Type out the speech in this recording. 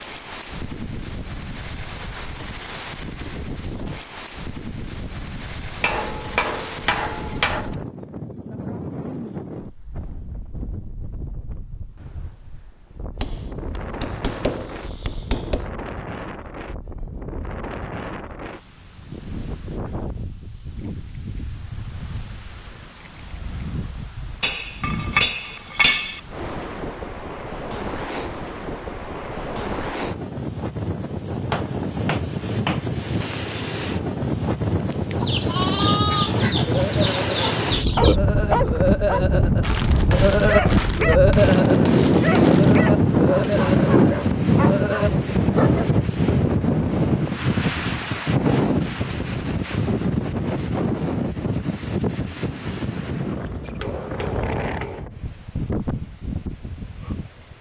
(no speech)